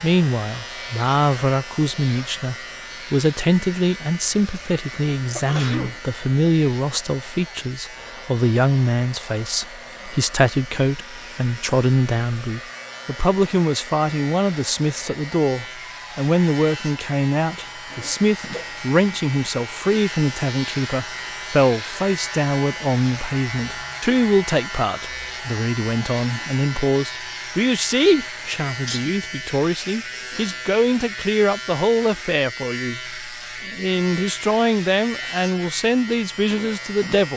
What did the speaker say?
Meanwhile, Mavra Kuzminichna was attentively and sympathetically examining the familiar Rostov features of the young man's face, his tattered coat and trodden-down boots. The publican was fighting one of the smiths at the door, and when the workman came out, the smith, wrenching himself free from the tavern-keeper, fell face downward on the pavement. "Two will take part," the reader went on, and then paused. "Do you see?" shouted the youth victoriously. "He's going to clear up the whole affair for you, in destroying them, and will send these visitors to the devil."